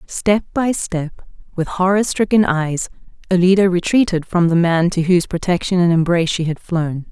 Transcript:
Step by step, with horror-stricken eyes, Alida retreated from the man to whose protection and embrace she had flown.